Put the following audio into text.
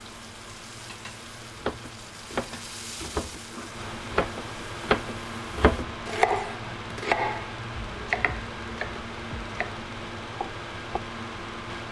(no speech)